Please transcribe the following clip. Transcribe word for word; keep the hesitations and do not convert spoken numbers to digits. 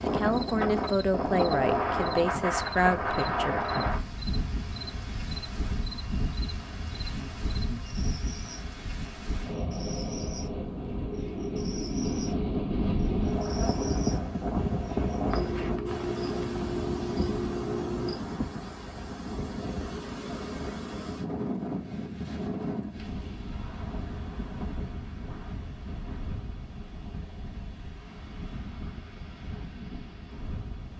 A California photo playwright conveys his crowd picture.